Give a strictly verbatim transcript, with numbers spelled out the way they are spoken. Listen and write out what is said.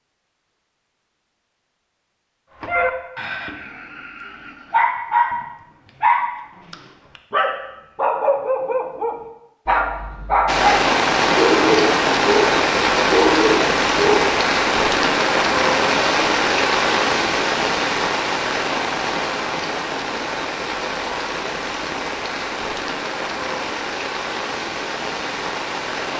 (no speech)